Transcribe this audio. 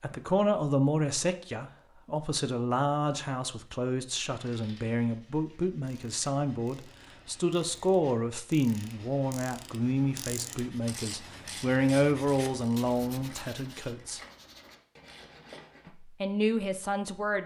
At the corner of the Moresecchia, opposite a large house with closed shutters and bearing a bootmaker's signboard, stood a score of thin, worn-out, gloomy-faced bootmakers, wearing overalls and long, tattered coats. And knew his son's word